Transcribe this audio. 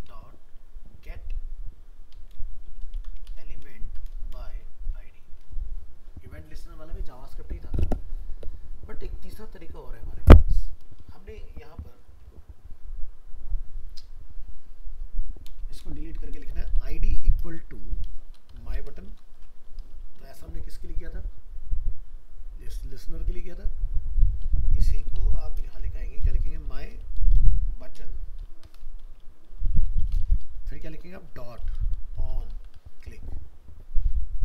dot get element by id। Event listener वाला भी JavaScript ही था, बट एक तीसरा तरीका और है हमारे पास। हमने यहाँ पर इसको डिलीट करके लिखना है id equal to my button. तो ऐसा हमने किसके लिए किया था, लिसनर के लिए किया था। इसी को आप यहाँ लिखाएंगे, क्या लिखेंगे, माई बटन। फिर क्या लिखेंगे आप, डॉट ऑन क्लिक।